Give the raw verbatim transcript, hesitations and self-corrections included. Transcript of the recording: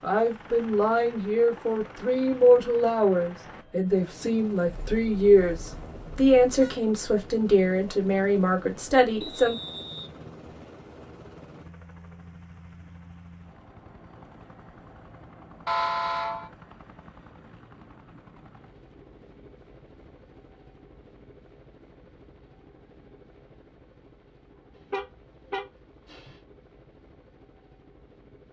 I've been lying here for three mortal hours, and they've seemed like three years." The answer came swift and dear into Mary Margaret's study, so